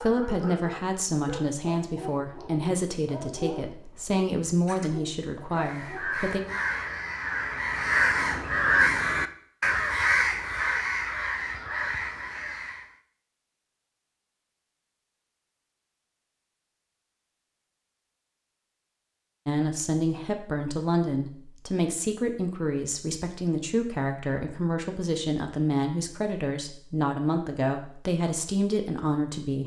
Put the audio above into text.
Philip had never had so much in his hands before and hesitated to take it, saying it was more than he should require. But they... of sending Hepburn to London to make secret inquiries respecting the true character and commercial position of the man whose creditors, not a month ago, they had esteemed it an honor to be.